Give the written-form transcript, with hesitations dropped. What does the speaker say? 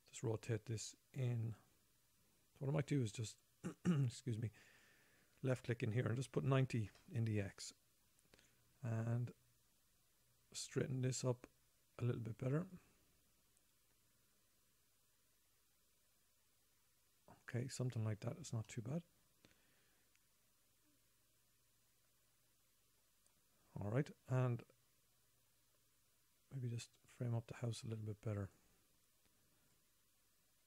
just rotate this in. So what I might do is just, excuse me, left click in here and just put 90 in the X. And straighten this up a little bit better. Okay, something like that. It's not too bad. All right, and maybe just frame up the house a little bit better.